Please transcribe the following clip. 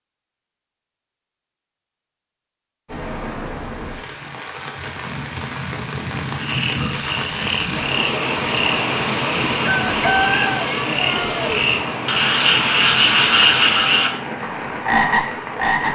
(no speech)